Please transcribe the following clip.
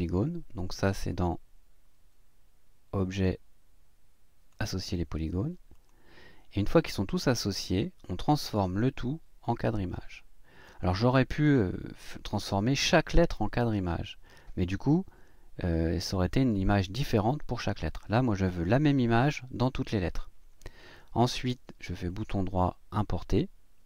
polygones. Donc ça c'est dans objet, associer les polygones. Et une fois qu'ils sont tous associés, on transforme le tout en cadre image. Alors j'aurais pu transformer chaque lettre en cadre image, mais du coup ça aurait été une image différente pour chaque lettre. Là moi je veux la même image dans toutes les lettres. Ensuite je fais bouton droit importer,